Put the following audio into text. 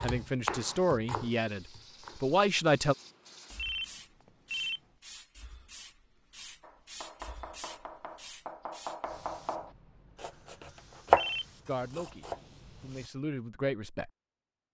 Having finished his story, he added, "But why should I tell..." Guard Loki, whom they saluted with great respect.